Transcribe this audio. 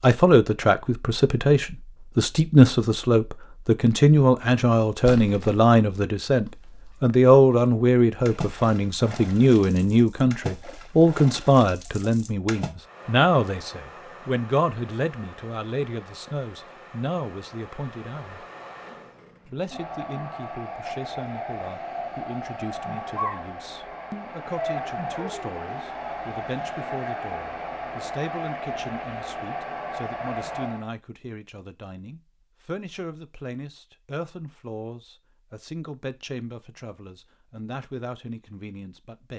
I followed the track with precipitation. The steepness of the slope, the continual agile turning of the line of the descent, and the old unwearied hope of finding something new in a new country, all conspired to lend me wings. Now, they say, when God had led me to Our Lady of the Snows, now was the appointed hour. Blessed the innkeeper of Bouchet Saint-Nicolas, who introduced me to their use. A cottage of 2 stories, with a bench before the door, a stable and kitchen in a suite, so that Modestine and I could hear each other dining, furniture of the plainest, earthen floors, a single bedchamber for travellers, and that without any convenience but bed.